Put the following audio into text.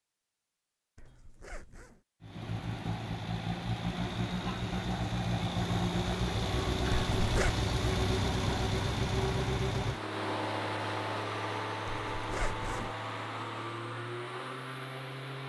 (no speech)